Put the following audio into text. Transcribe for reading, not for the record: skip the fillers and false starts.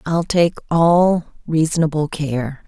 I'll take all reasonable care.